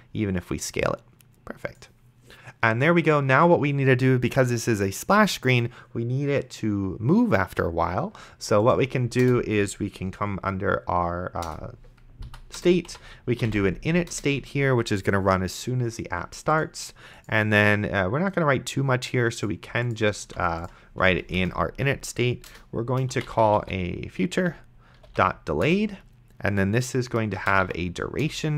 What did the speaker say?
even if we scale it. Perfect. And there we go. Now what we need to do, because this is a splash screen, we need it to move after a while. So what we can do is we can come under our state. We can do an init state here, which is going to run as soon as the app starts. And then we're not going to write too much here, so we can just write it in our init state. We're going to call a future.delayed, and then this is going to have a duration